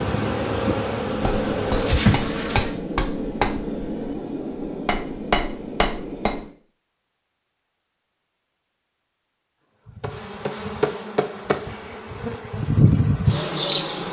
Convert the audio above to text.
(no speech)